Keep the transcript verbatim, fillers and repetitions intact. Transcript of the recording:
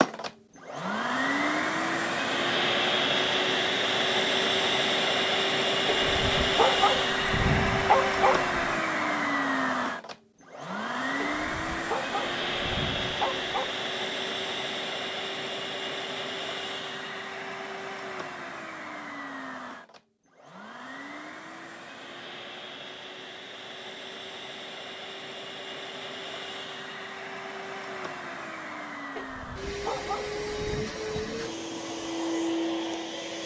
(no speech)